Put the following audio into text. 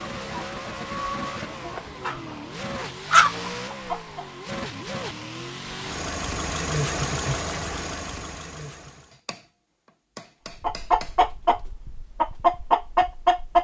(no speech)